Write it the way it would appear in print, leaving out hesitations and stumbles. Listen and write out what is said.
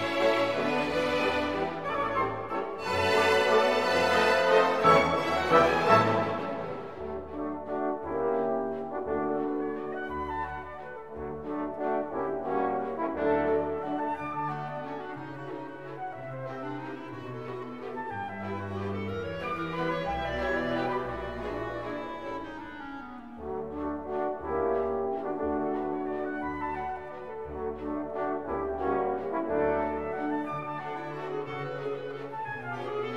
(no speech)